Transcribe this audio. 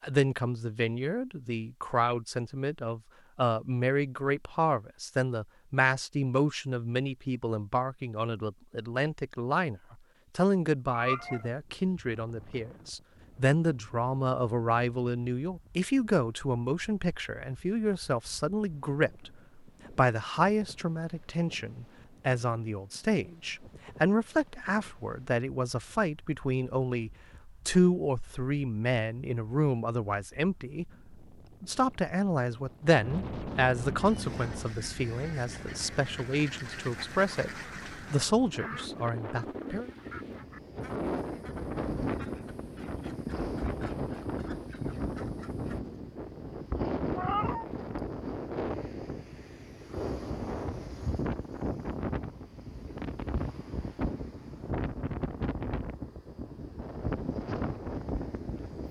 Then comes the vineyard, the crowd sentiment of merry grape harvest, then the massed emotion of many people embarking on an Atlantic liner, telling goodbye to their kindred on the piers, then the drama of arrival in New York. If you go to a motion picture and feel yourself suddenly gripped by the highest dramatic tension, as on the old stage, and reflect afterward that it was a fight between only 2 or 3 men in a room otherwise empty, stop to analyze what then, as the consequence of this feeling, as the special agents to express it, the soldiers are in battle period.